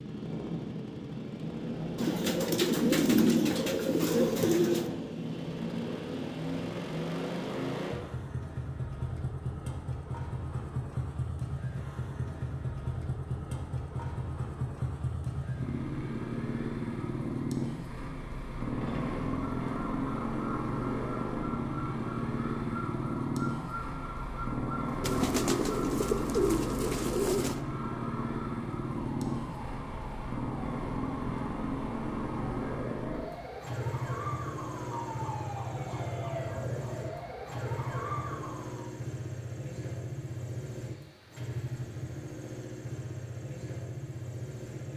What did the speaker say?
(no speech)